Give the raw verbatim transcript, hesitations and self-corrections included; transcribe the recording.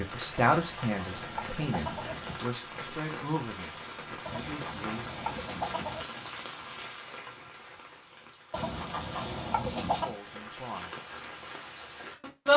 The stoutest canvas painted was spread over them for every race and species. Holes in the bottom.